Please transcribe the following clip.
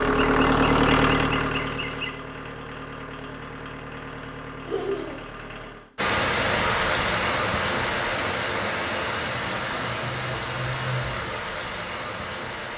(no speech)